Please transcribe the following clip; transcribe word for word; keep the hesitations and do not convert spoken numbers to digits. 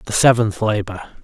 The Seventh Labour.